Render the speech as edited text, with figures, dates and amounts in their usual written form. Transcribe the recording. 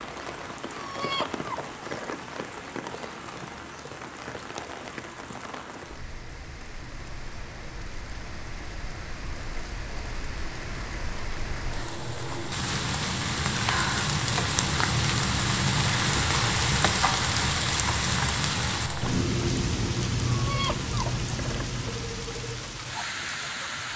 (no speech)